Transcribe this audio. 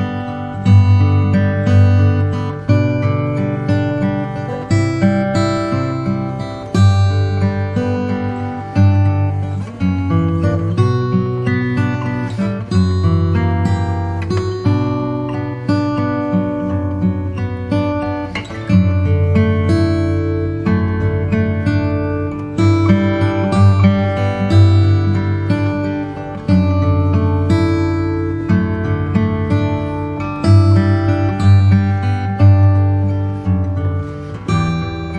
(no speech)